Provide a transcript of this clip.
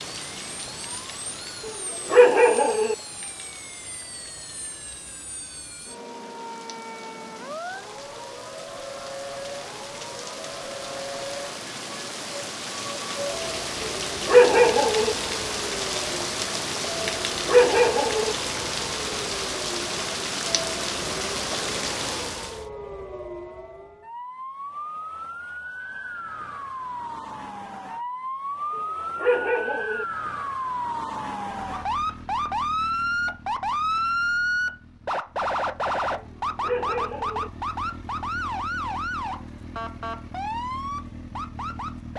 (no speech)